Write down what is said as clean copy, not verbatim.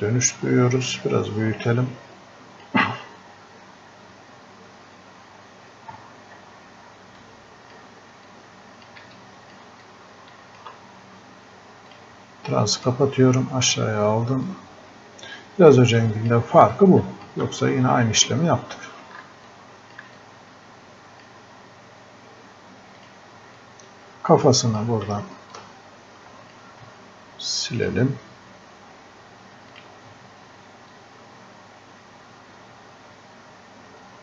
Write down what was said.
dönüş duyuyoruz. Biraz büyütelim. Transı kapatıyorum. Aşağıya aldım. Biraz öncekinden farkı bu. Yoksa yine aynı işlemi yaptık. Kafasını buradan silelim.